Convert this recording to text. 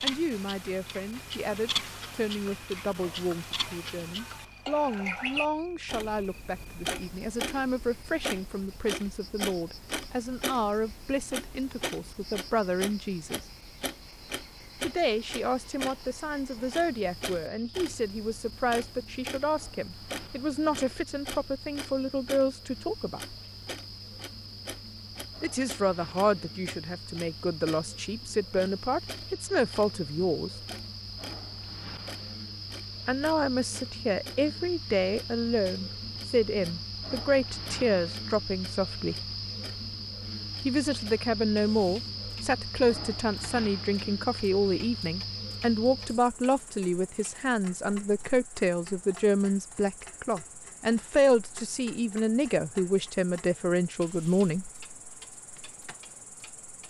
And you, my dear friend, she added, turning with the doubled warmth to the German, long, long shall I look back to this evening as a time of refreshing from the presence of the Lord, as an hour of blessed intercourse with a brother in Jesus. Today she asked him what the signs of the zodiac were, and he said he was surprised that she should ask him. It was not a fit and proper thing for little girls to talk about. "It is rather hard that you should have to make good the lost sheep," said Bonaparte. "It's no fault of yours." "And now I must sit here every day alone," said M, the great tears dropping softly. He visited the cabin no more, sat close to Tant Sunny drinking coffee all the evening, and walked about loftily with his hands under the coat-tails of the German's black cloth, and failed to see even a nigger who wished him a deferential good morning.